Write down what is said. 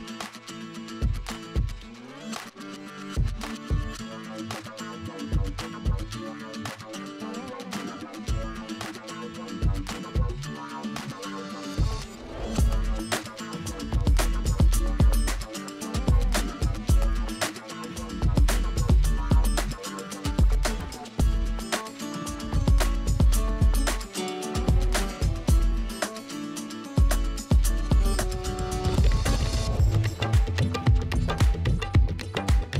(no speech)